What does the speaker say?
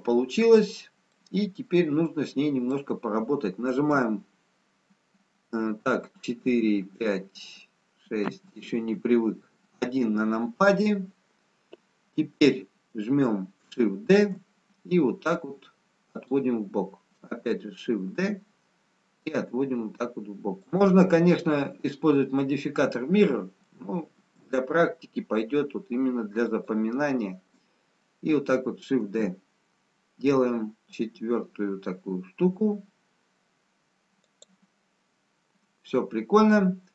получилось. И теперь нужно с ней немножко поработать. Нажимаем так, 4, 5, 6, еще не привык. 1 на нампаде. Теперь жмем Shift-D и вот так вот отводим в бок. Опять же Shift-D и отводим вот так вот в бок. Можно, конечно, использовать модификатор Mirror, но для практики пойдет вот именно для запоминания. И вот так вот Shift-D. Делаем 4-ю такую штуку. Все прикольно.